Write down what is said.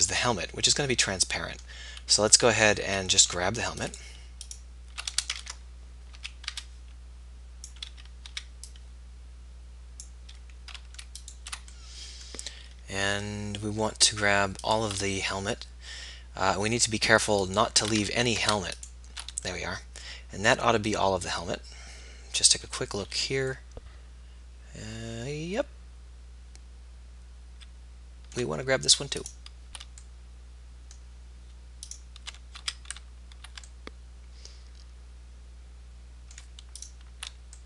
is the helmet, which is going to be transparent. So let's go ahead and just grab the helmet. And we want to grab all of the helmet. We need to be careful not to leave any helmet. There we are. And that ought to be all of the helmet. Just take a quick look here. Yep. We want to grab this one too.